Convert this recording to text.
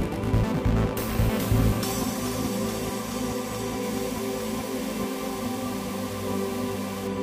(no speech)